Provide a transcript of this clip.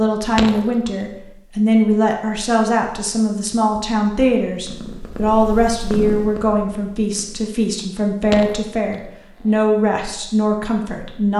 little time in the winter, and then we let ourselves out to some of the small town theaters. But all the rest of the year we're going from feast to feast and from fair to fair. No rest nor comfort, nothing.